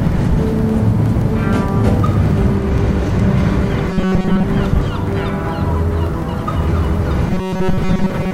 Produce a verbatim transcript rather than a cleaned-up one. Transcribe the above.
(no speech)